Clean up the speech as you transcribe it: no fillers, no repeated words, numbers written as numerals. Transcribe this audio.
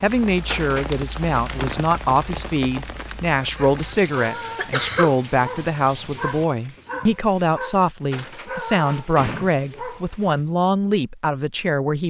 Having made sure that his mount was not off his feed, Nash rolled a cigarette and strolled back to the house with the boy. He called out softly. The sound brought Greg with one long leap out of the chair where he